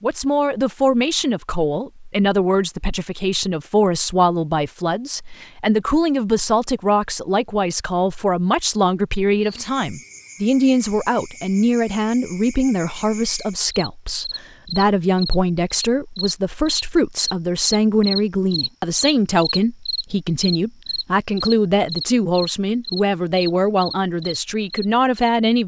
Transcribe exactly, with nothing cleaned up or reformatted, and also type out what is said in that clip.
What's more, the formation of coal, in other words, the petrification of forests swallowed by floods, and the cooling of basaltic rocks likewise call for a much longer period of time. The Indians were out and near at hand reaping their harvest of scalps. That of young Poindexter was the first fruits of their sanguinary gleaning. By the same token, he continued, I conclude that the two horsemen, whoever they were while under this tree, could not have had any